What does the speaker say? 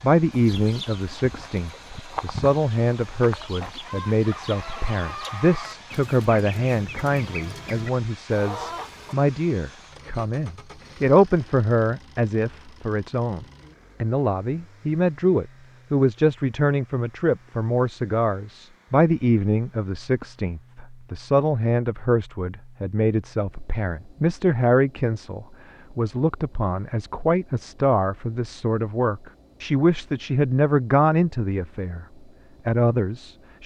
By the evening of the 16th, the subtle hand of Herstwood had made itself apparent. This took her by the hand kindly, as one who says, "My dear, come in." It opened for her as if for its own. In the lobby he met Druitt, who was just returning from a trip for more cigars. By the evening of the 16th, the subtle hand of Herstwood had made itself apparent. Mr. Harry Kinsale was looked upon as quite a star for this sort of work. She wished that she had never gone into the affair. At others